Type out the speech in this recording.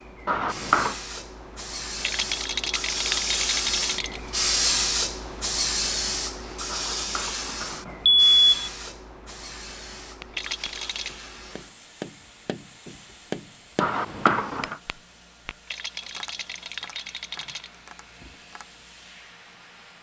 (no speech)